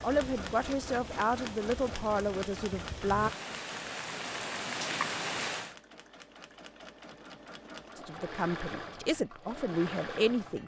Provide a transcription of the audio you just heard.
Olive had got herself out of the little parlour with a sort of blast of the company. It isn't often we have anything